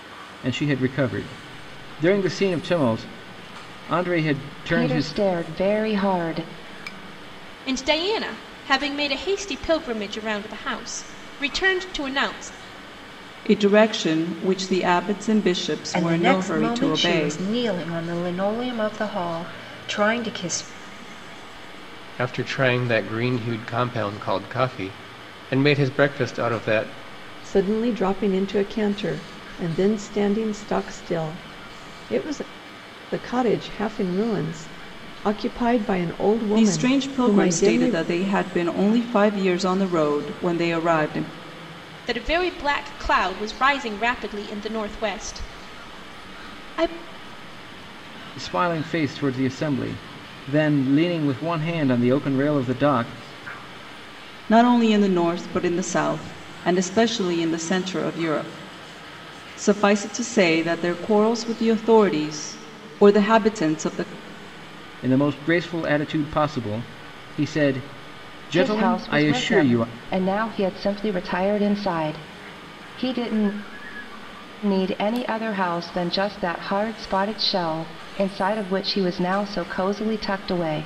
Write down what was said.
and she had recovered. During the scene of tumult, Andre had turned Peter stared very hard. And Diana, having made a hasty pilgrimage around the house, returned to announce a direction which the abbots and bishops were in no hurry to obey. She was kneeling on the linoleum of the hall, trying to kiss. After trying that green-hued compound called coffee, and made his breakfast out of that, suddenly dropping into a canter, and then standing stock still. It was the cottage, half in ruins, occupied by an old woman. These strange pilgrims stated that they had been only 5 years on the road when they arrived in that a very black cloud was rising rapidly in the northwest. A smiling face towards the assembly, then leaning with one hand on the oaken rail of the dock. Not only in the north, but in the south, and especially in the center of Europe. Suffice it to say that their quarrels with the authorities, or the habitants of the... In the most graceful attitude possible, he said, "Gentlemen, I assure you..." And now he had simply retired inside. He didn't need any other house than just that hard spotted shell, inside of which he was now so cozily tucked away.